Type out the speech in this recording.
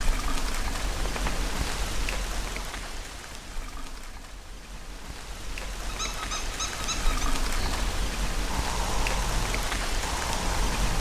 (no speech)